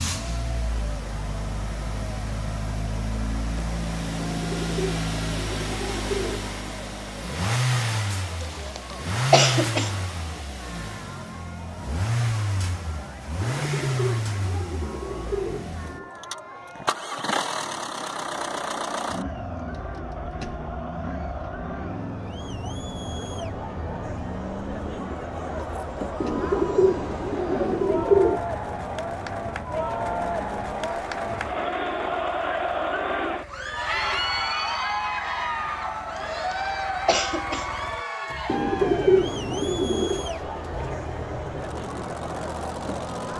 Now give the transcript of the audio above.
(no speech)